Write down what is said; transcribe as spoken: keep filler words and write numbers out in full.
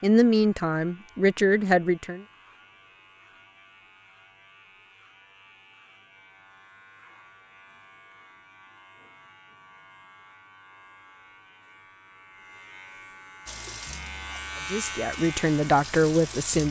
In the meantime, Richard had returned. Just yet, returned the doctor with a sim.